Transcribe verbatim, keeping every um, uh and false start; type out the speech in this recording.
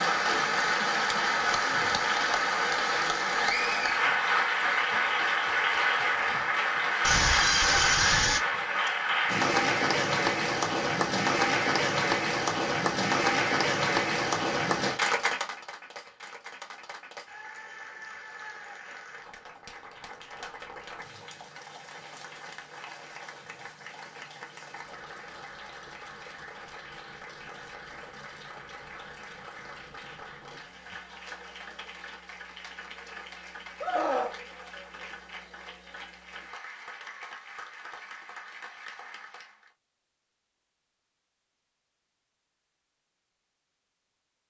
(no speech)